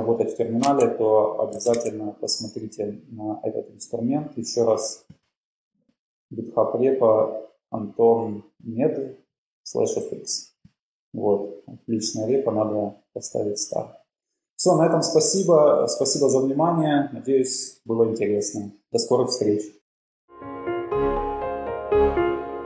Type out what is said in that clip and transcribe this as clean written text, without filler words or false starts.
работать в терминале, то обязательно посмотрите на этот инструмент. Еще раз GitHub репо Антон Мед /fx. Вот, отличная репо, надо поставить старт. Все, на этом спасибо. Спасибо за внимание. Надеюсь, было интересно. До скорых встреч.